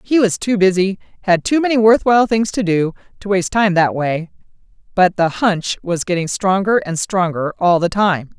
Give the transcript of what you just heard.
He was too busy, had too many worthwhile things to do, to waste time that way. But the hunch was getting stronger and stronger all the time.